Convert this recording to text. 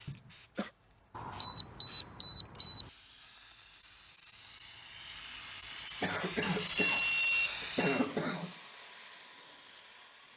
(no speech)